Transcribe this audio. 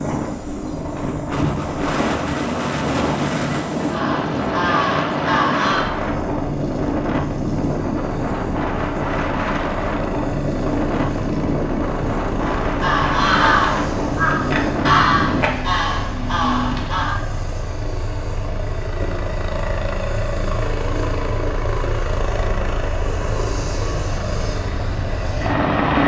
(no speech)